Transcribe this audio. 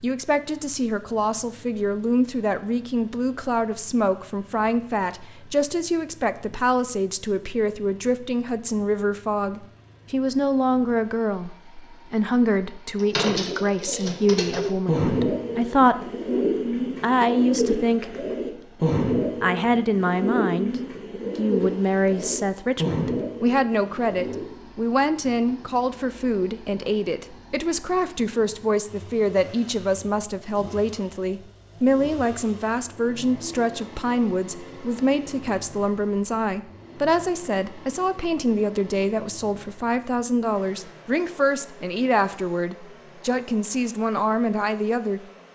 You expected to see her colossal figure loom through that reeking blue cloud of smoke from frying fat, just as you expect the Palisades to appear through a drifting Hudson River fog. She was no longer a girl, and hungered to reach into the grace and beauty of womanhood. I used to think, I had it in my mind, you would marry Seth Richmond. We had no credit. We went in, called for food, and ate it. It was Kraft who first voiced the fear that each of us must have held latently. Millie, like some vast virgin stretch of pine woods, was made to catch the lumberman's eye. But as I said, I saw a painting the other day that was sold for $5,000. Drink first and eat afterward. Judkins seized one arm and I the other.